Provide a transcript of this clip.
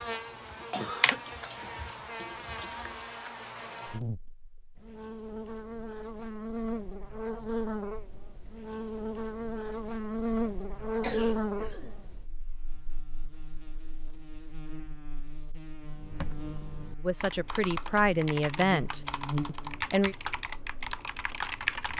With such a pretty pride in the event. And